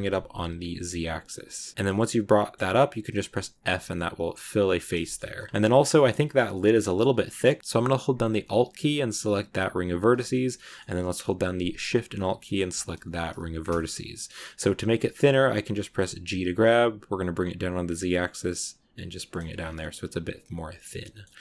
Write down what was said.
it up on the Z-axis. And then once you've brought that up, you can just press F and that will fill a face there. And then also I think that lid is a little bit thick, so I'm going to hold down the Alt key and select that ring of vertices, and then let's hold down the Shift and Alt key and select that ring of vertices. So to make it thinner, I can just press G to grab. We're going to bring it down on the Z-axis and just bring it down there so it's a bit more thin.